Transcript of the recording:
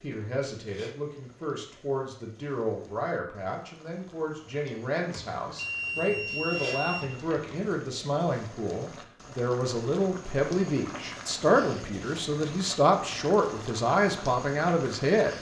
Peter hesitated, looking first towards the dear old briar patch, and then towards Jenny Wren's house. Right where the Laughing Brook entered the Smiling Pool, there was a little pebbly beach. It startled Peter so that he stopped short with his eyes popping out of his head.